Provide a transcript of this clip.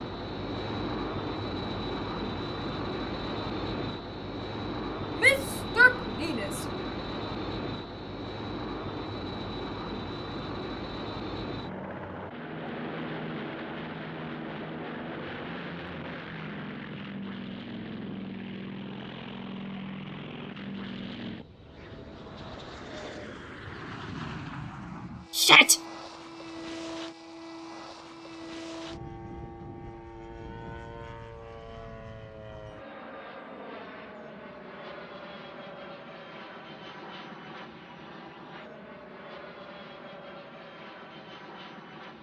Mr. Penis. Shit!